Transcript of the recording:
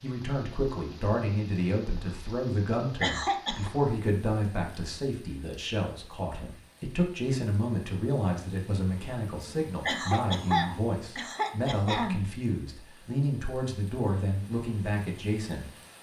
He returned quickly, darting into the open to throw the gun to him. Before he could dive back to safety, the shells caught him. It took Jason a moment to realize that it was a mechanical signal, not a human voice. Meta looked confused, leaning towards the door, then looking back at Jason.